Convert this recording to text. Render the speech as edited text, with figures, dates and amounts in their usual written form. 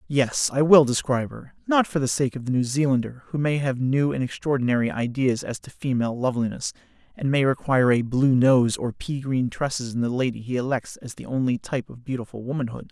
Yes, I will describe her, not for the sake of the New Zealander, who may have new and extraordinary ideas as to female loveliness, and may require a blue nose or pea-green tresses in the lady he elects as the only type of beautiful womanhood.